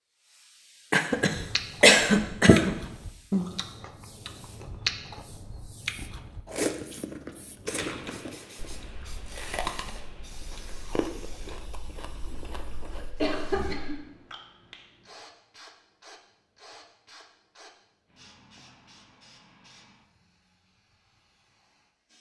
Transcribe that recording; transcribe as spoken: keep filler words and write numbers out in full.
(no speech)